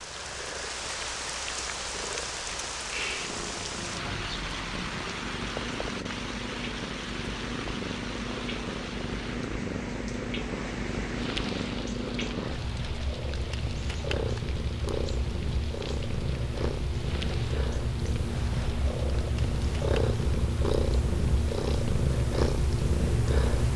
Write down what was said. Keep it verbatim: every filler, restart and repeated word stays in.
(no speech)